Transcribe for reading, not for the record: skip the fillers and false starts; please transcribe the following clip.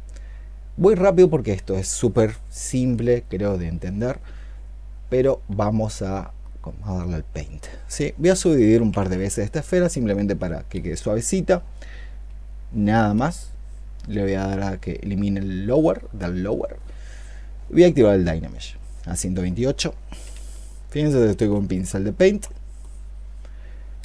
Voy rápido porque esto es súper simple, creo, de entender, pero vamos a darle al paint, ¿sí? Voy a subdividir un par de veces esta esfera simplemente para que quede suavecita, nada más. Le voy a dar a que elimine el lower, del lower. Voy a activar el Dynamesh a 128. Fíjense que estoy con un pincel de paint.